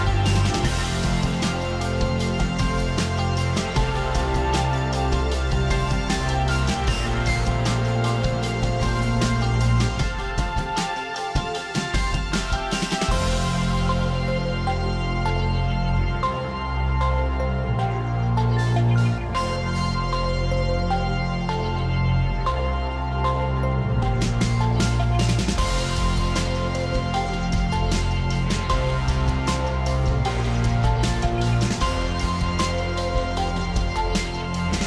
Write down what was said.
(no speech)